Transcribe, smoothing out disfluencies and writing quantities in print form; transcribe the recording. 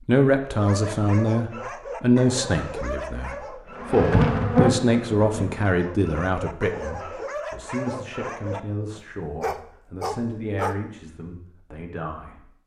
No reptiles are found there, and no snake can live there. For, though snakes are often carried thither out of Britain, as soon as the ship comes near the shore and the scent of the air reaches them, they die.